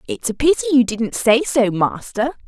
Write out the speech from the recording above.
It's a pity you didn't say so, Master.